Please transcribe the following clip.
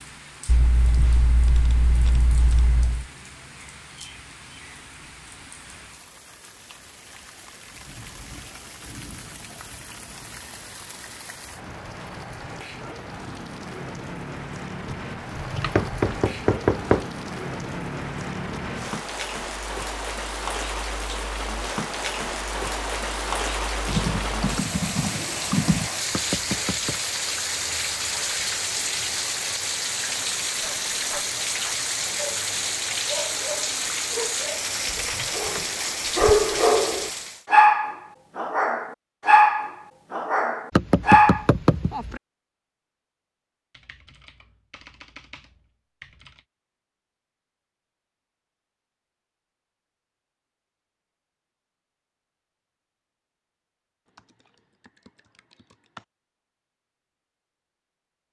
(no speech)